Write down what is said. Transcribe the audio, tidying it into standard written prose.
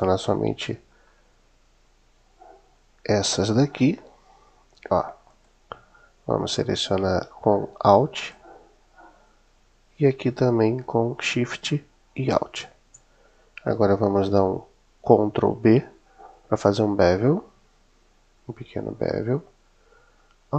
selecionar somente essas daqui, ó. Vamos selecionar com Alt e aqui também com Shift e Alt. Agora vamos dar um Ctrl B para fazer um bevel, um pequeno bevel.